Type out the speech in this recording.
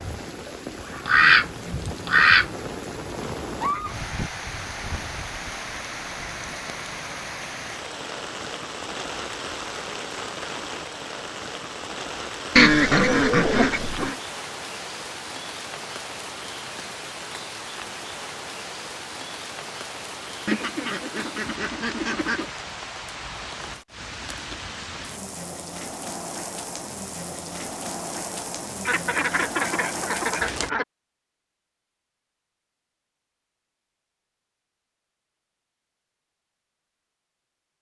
(no speech)